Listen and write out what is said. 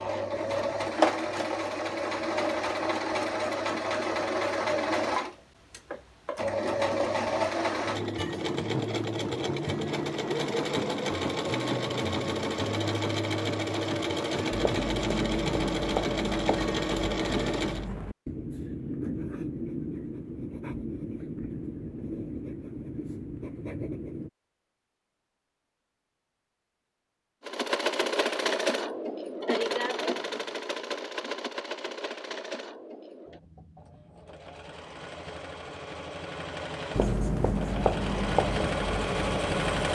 (no speech)